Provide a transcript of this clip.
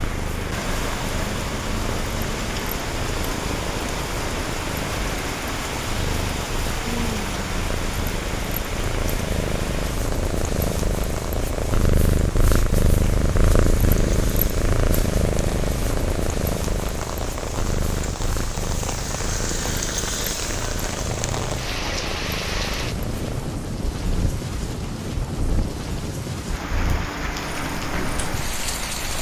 (no speech)